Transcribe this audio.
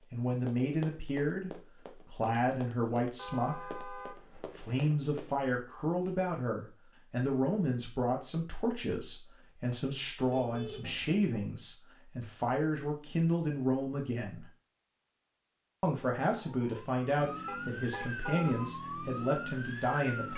And when the maiden appeared, clad in her white smock, flames of fire curled about her, and the Romans brought some torches and some straw and some shavings, and fires were kindled in Rome again. For Hassebu to find out that his companions had left him to die in the